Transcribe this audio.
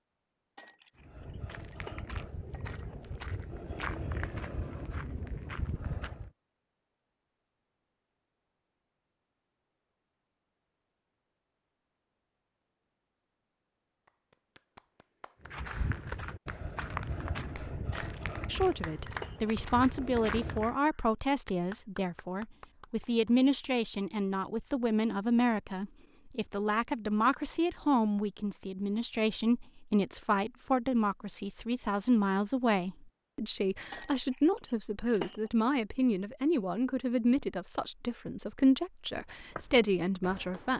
Short of it, the responsibility for our protest is, therefore, with the administration and not with the women of America. If the lack of democracy at home weakens the administration in its fight for democracy 3,000 miles away. I should not have supposed that my opinion of anyone could have admitted of such difference of conjecture. Steady and matter-of-fact,